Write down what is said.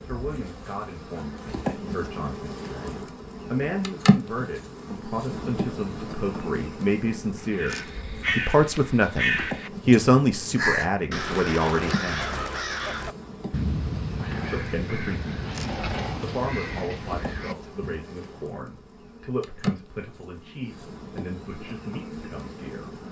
Dr. William Scott informed me that you heard Jonathan today. A man who is converted from Protestantism to popery may be sincere. He parts with nothing. He is only superadding to what he already has. So in for 3 things. The farmer qualifies himself to the raising of corn, till it becomes plentiful and cheap, and then butchers' meat becomes dear.